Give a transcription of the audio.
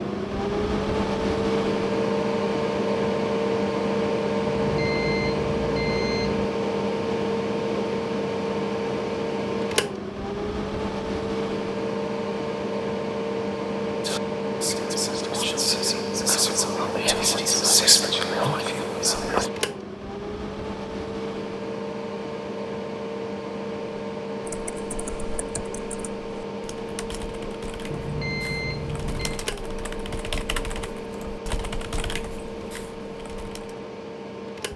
(no speech)